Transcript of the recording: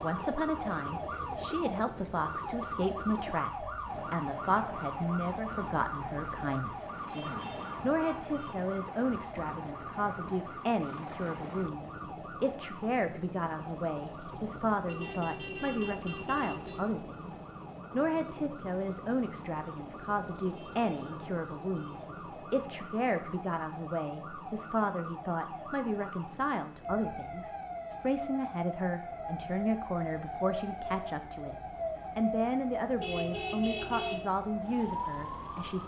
Once upon a time she had helped the fox to escape from a trap, and the fox had never forgotten her kindness to him. Nor had Tiptoe in his own extravagance caused the Duke any incurable wounds. If Tregear could be got out of the way, his father, he thought, might be reconciled to other things. Nor had Tiptoe in his own extravagance caused the Duke any incurable wounds. If Tregear could be got out of the way, his father, he thought, might be reconciled to other things. Racing ahead of her and turning a corner before she could catch up to it, and Ben and the other boys only caught dissolving views of her as she